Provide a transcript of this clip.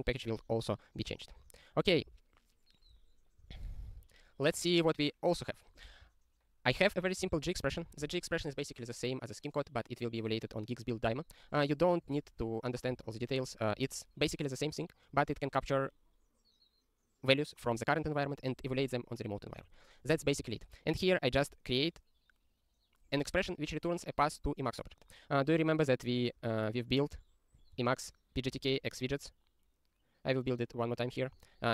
package will also be changed. Okay, let's see what we also have. I have a very simple G expression. The G expression is basically the same as the scheme code, but it will be evaluated on Geeks build daemon. You don't need to understand all the details. It's basically the same thing, but it can capture values from the current environment and evaluate them on the remote environment. That's basically it. And here I just create an expression which returns a path to Emacs object. Do you remember that we've built Emacs pgtk x widgets? I will build it one more time here.